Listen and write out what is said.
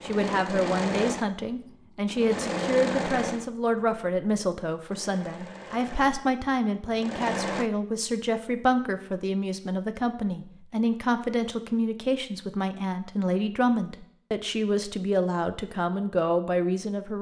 She would have her one day's hunting, and she had secured the presence of Lord Rufford at Mistletoe for Sunday. I have passed my time in playing cat's cradle with Sir Geoffrey Bunker for the amusement of the company, and in confidential communications with my aunt and Lady Drummond. That she was to be allowed to come and go by reason of her